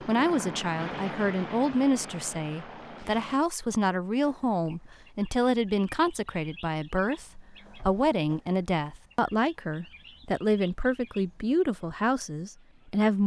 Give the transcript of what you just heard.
When I was a child, I heard an old minister say that a house was not a real home until it had been consecrated by a birth, a wedding, and a death. Not like her, that live in perfectly beautiful houses and have